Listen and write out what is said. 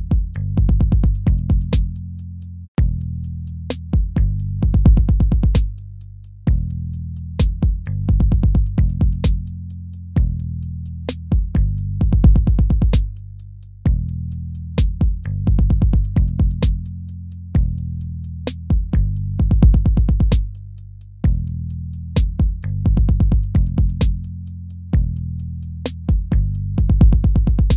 (no speech)